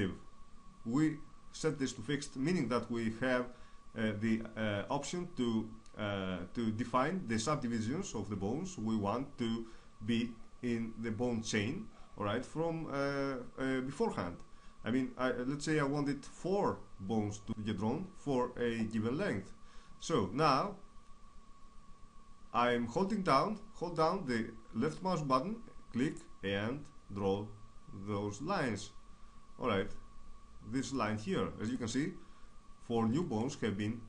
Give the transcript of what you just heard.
We set this to fixed, meaning that we have the option to define the subdivisions of the bones we want to be in the bone chain, alright, from beforehand. I mean, let's say I wanted 4 bones to get drawn for a given length. So now I'm hold down the left mouse button, click and draw those lines. Alright, this line here, as you can see, 4 new bones have been